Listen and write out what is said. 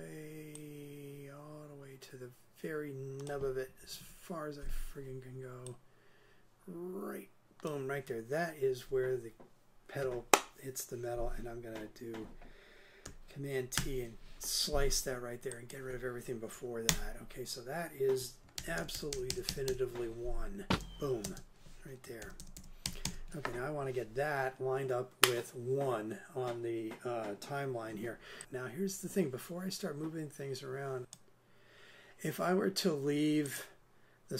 all the way to the very nub of it, as far as I friggin' can go. Right, boom, right there. That is where the pedal hits the metal, and I'm gonna do Command T and slice that right there and get rid of everything before that. Okay, so that is absolutely definitively one. Boom, right there. Okay, now I want to get that lined up with 1 on the timeline here. Now here's the thing, before I start moving things around, if I were to leave the